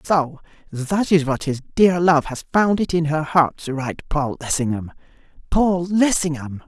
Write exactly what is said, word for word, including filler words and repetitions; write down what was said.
So, that is what his dear love has found it in her heart to write Paul Lessingham. Paul Lessingham!